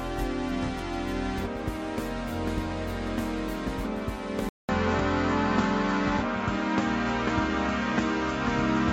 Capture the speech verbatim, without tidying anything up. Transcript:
(no speech)